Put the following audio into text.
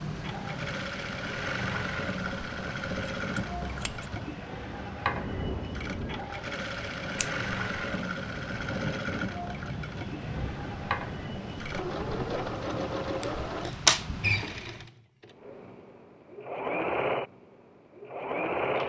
(no speech)